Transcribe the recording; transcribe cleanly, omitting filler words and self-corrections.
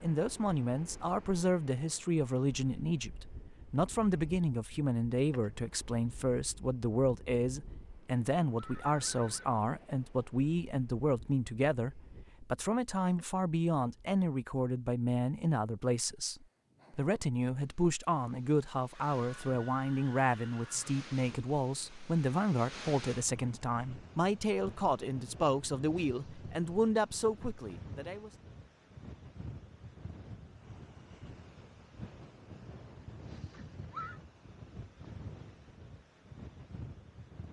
In those monuments are preserved the history of religion in Egypt, not from the beginning of human endeavor to explain first what the world is, and then what we ourselves are, and what we and the world mean together, but from a time far beyond any recorded by man in other places. The retinue had pushed on a good half-hour through a winding ravine with steep naked walls, when the vanguard halted a second time. My tail caught in the spokes of the wheel and wound up so quickly that I was...